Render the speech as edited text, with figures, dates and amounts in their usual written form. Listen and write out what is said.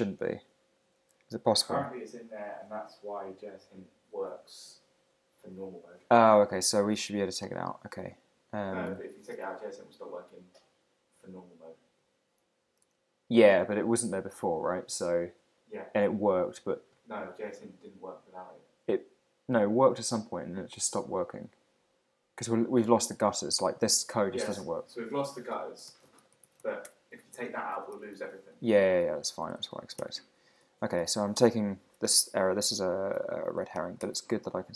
shouldn't be. Is it possible? Currently it's in there, and that's why JS Hint works for normal mode. Oh, okay, so we should be able to take it out. Okay. But if you take it out, JS Hint will stop working for normal mode. Yeah, but it wasn't there before, right? So yeah, and it worked, but no, JS Hint didn't work without it. It worked at some point, and it just stopped working because we've lost the gutters. Like this code just doesn't work. So we've lost the gutters, but if you take that out, we'll lose everything. Yeah, that's fine. That's what I expect. Okay, so I'm taking this error. This is a red herring, but it's good that I can